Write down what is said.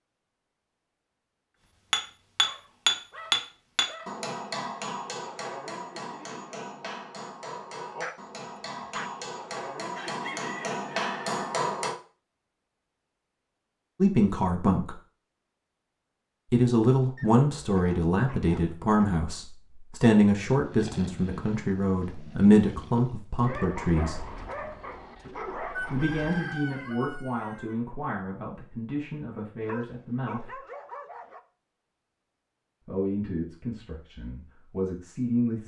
Sleeping car bunk. It is a little one-story dilapidated farmhouse, standing a short distance from the country road amid a clump of poplar trees. We began to deem it worthwhile to inquire about the condition of affairs at the mouth. Owing to its construction, was exceedingly